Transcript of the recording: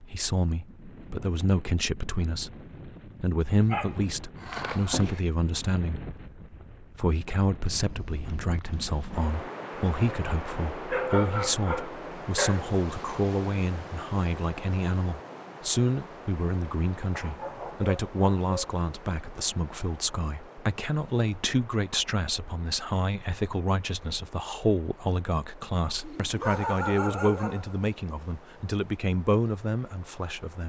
He saw me, but there was no kinship between us, and with him, at least, no sympathy of understanding, for he cowered perceptibly and dragged himself on. All he could hope for, all he sought, was some hole to crawl away in and hide like any animal. Soon we were in the green country, and I took one last glance back at the smoke-filled sky. I cannot lay too great stress upon this high ethical righteousness of the whole oligarch class. The aristocratic idea was woven into the making of them, until it became bone of them and flesh of them.